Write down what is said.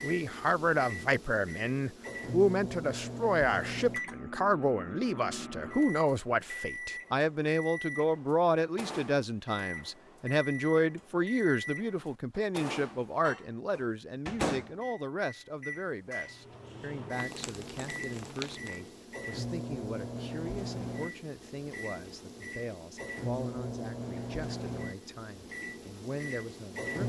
We harbored a viper, men, who meant to destroy our ship and cargo and leave us to who knows what fate. I have been able to go abroad at least a dozen times, and have enjoyed for years the beautiful companionship of art and letters and music and all the rest of the very best. Turning back so the captain and first mate was thinking what a curious and fortunate thing it was that the bales had fallen on Zachary just at the right time, and when there was no